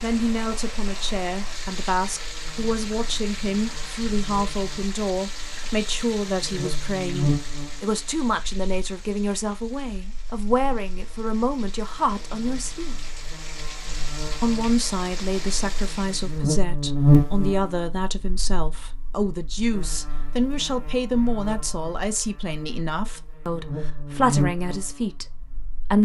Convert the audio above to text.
Then he knelt upon a chair, and Basque, who was watching him through the half-open door, made sure that he was praying. There was too much in the nature of giving yourself away, of wearing for a moment your heart on your sleeve. On one side lay the sacrifice of Cosette, on the other that of himself. Oh, the deuce! Then we shall pay them more, that's all, I see plainly enough. Fluttering at his feet.